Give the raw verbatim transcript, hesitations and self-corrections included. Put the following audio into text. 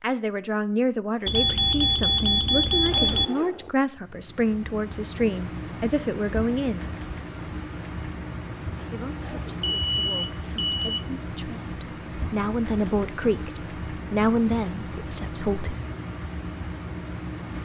As they were drawing near the water they perceived something looking like a large grasshopper springing towards the stream, as if it were going in. They both crouched against the wall to count every tread. Now and then a board creaked, now and then footsteps halted.